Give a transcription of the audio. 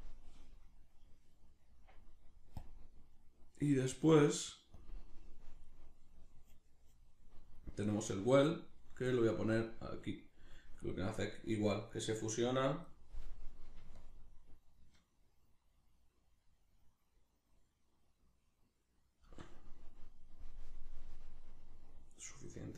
Y después tenemos el well, que lo voy a poner aquí. Lo que hace igual, que se fusiona. Suficiente.